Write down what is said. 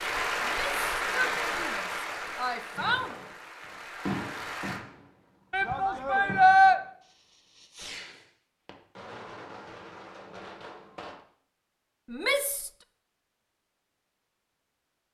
I found it! Rimpel spelen! Mist!